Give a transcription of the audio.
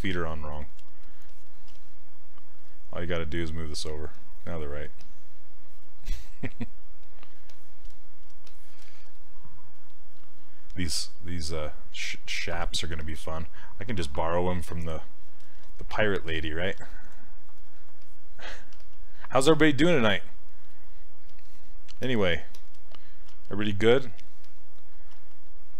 feet are on wrong. All you gotta do is move this over. Now they're right. These shaps are gonna be fun. I can just borrow them from the pirate lady, right? How's everybody doing tonight? Anyway, everybody good?